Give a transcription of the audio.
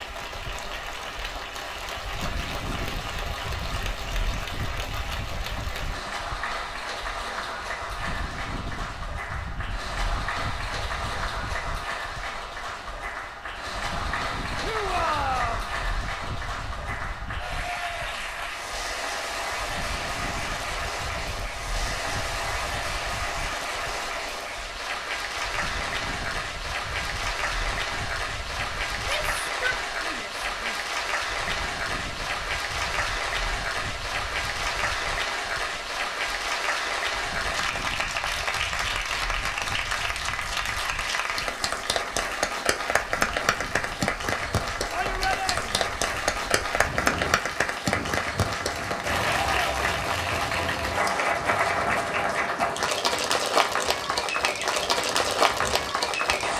(no speech)